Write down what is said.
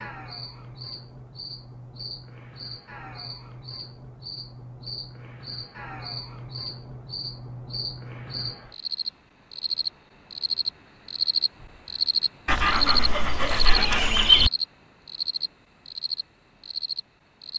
(no speech)